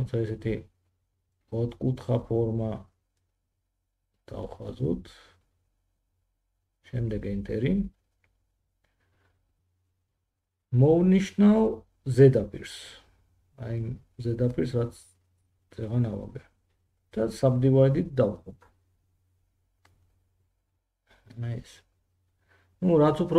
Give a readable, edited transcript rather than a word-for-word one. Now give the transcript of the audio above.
თუმცა ესეთი ოთხკუთხა ფორმა დავხაზოთ. შემდეგ ენტერი. მოვნიშნავ ზედაპირს. აი ზედაპირს რაც წეღან ავაგე. და subdivide-ით დავყოფ. Nice. Ну, რაც უფრო